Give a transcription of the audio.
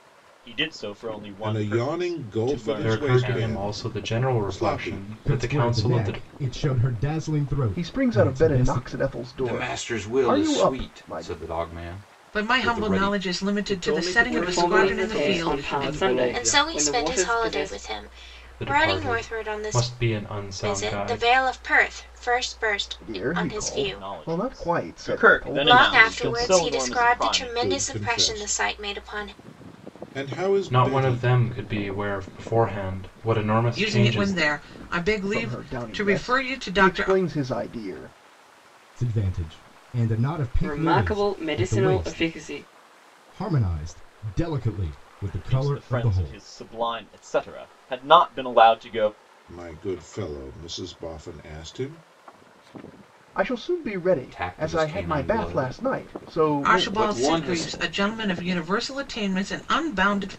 He did so for only one purpose. And a yawning gulf in his waistband. There occurred to him also the general reflection that the council of the... It showed her dazzling throat. He springs out of bed and knocks at Ethel's door. The master's will is sweet, said the dog man. But my humble knowledge is limited to the setting of a squadron in the field. And so we spent his holiday with him, riding northward on this visit, the Vale of Perth first burst on his view. Well, not quite, said Kirk. Long afterwards, he described the tremendous impression the sight made upon him. And how is not one of them could be aware of beforehand what enormous changes... Using it when there, I beg leave to refer you to Dr. He explains his idea. Its advantage, and a knot of pink remarkable medicinal efficacy. Harmonized delicately with the color of the whole. His sublime, etc., had not been allowed to go. My good fellow, Mrs. Boffin asked him. I shall soon be ready, as I had my bath last night, so... Archibald Sitgreaves, a gentleman of universal attainments and unbounded...